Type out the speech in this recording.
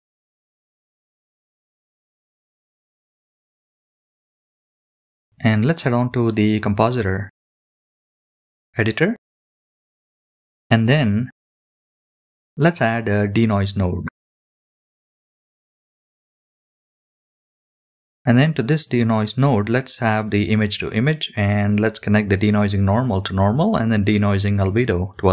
And let's head on to the compositor editor. And then let's add a denoise node. And then to this denoise node, let's have the image to image, and let's connect the denoising normal to normal and then denoising albedo to